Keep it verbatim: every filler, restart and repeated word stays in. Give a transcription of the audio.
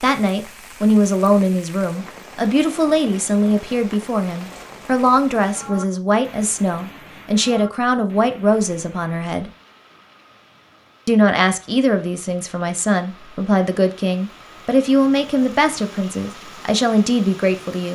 That night, when he was alone in his room, a beautiful lady suddenly appeared before him. Her long dress was as white as snow, and she had a crown of white roses upon her head. "Do not ask either of these things for my son," replied the good king, "but if you will make him the best of princes, I shall indeed be grateful to you."